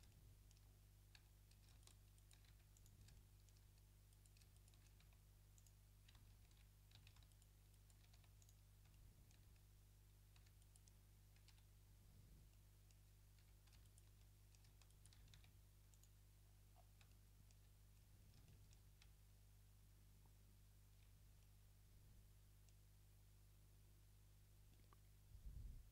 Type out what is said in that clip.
(no speech)